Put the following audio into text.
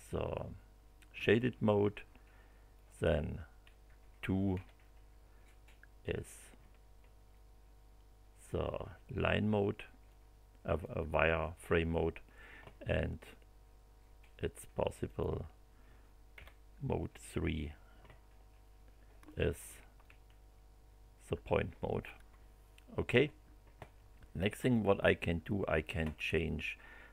So shaded mode, then 2 is the line mode, a wireframe mode, and it's possible mode 3 is the point mode. Okay, next thing what I can do, I can change